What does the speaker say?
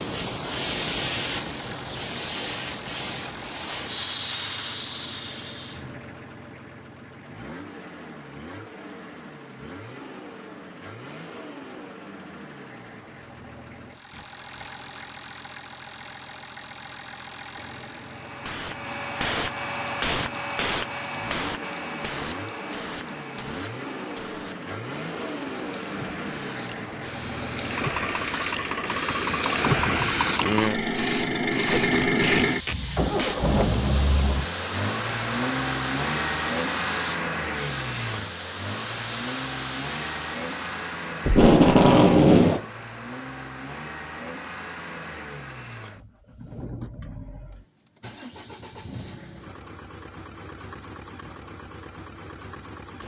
(no speech)